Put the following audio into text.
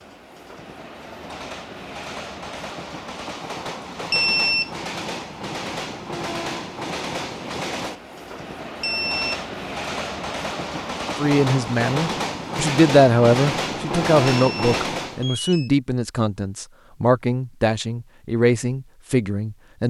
Free in his manner. She did that, however. She took out her notebook and was soon deep in its contents, marking, dashing, erasing, figuring,